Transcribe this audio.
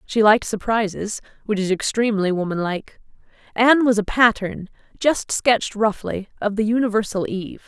She liked surprises, which is extremely womanlike. Anne was a pattern, just sketched roughly, of the universal Eve.